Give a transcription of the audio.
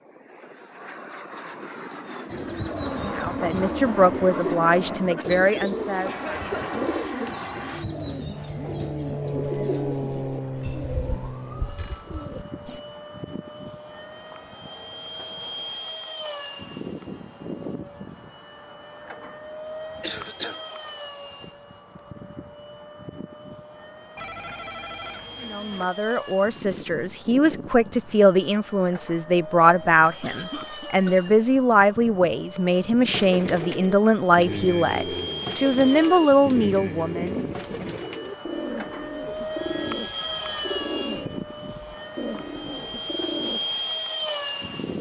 That Mr. Brooke was obliged to make very unsatisfactory. No mother or sisters, he was quick to feel the influences they brought about him, and their busy, lively ways made him ashamed of the indolent life he led. She was a nimble little needlewoman.